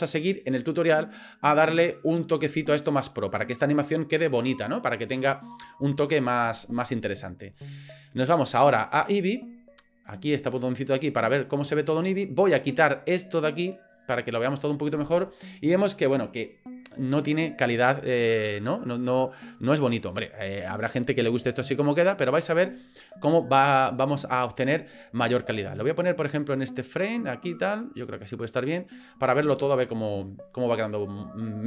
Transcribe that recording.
a seguir en el tutorial a darle un toquecito a esto más pro, para que esta animación quede bonita, ¿no? Para que tenga un toque más interesante. Nos vamos ahora a Eevee. Aquí, este botoncito de aquí, para ver cómo se ve todo en Eevee. Voy a quitar esto de aquí para que lo veamos todo un poquito mejor. Y vemos que, bueno, que no tiene calidad, no es bonito. Hombre, habrá gente que le guste esto así como queda, pero vais a ver cómo vamos a obtener mayor calidad. Lo voy a poner, por ejemplo, en este frame, aquí tal. Yo creo que así puede estar bien, para verlo todo, a ver cómo va quedando